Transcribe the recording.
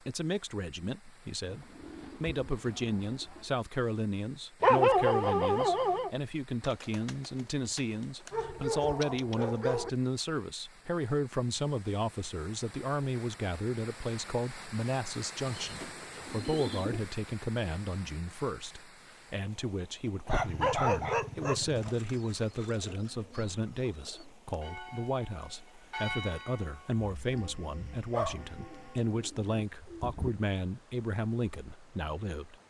"It's a mixed regiment," he said, "made up of Virginians, South Carolinians, North Carolinians, and a few Kentuckians and Tennesseans, but it's already one of the best in the service." Harry heard from some of the officers that the army was gathered at a place called Manassas Junction, where Beauregard had taken command on June 1st, and to which he would quickly return. It was said that he was at the residence of President Davis, called the White House, after that other and more famous one at Washington, in which the lank, awkward man Abraham Lincoln now lived.